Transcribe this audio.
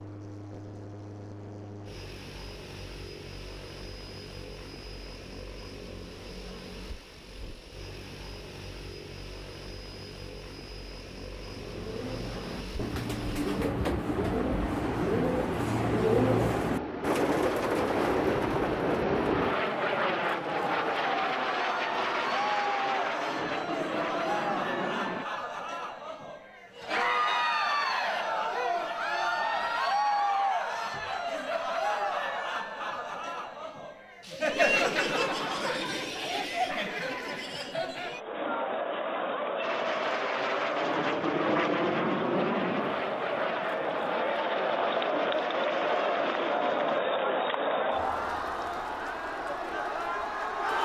(no speech)